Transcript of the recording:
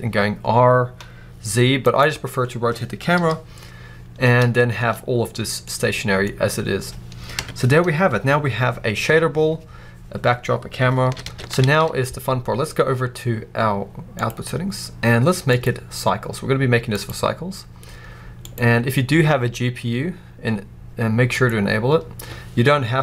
and going RZ, but I just prefer to rotate the camera and then have all of this stationary as it is. So there we have it. Now we have a shader ball, a backdrop, a camera. So now is the fun part. Let's go over to our output settings and let's make it cycles. We're going to be making this for cycles. And if you do have a GPU, and make sure to enable it. You don't have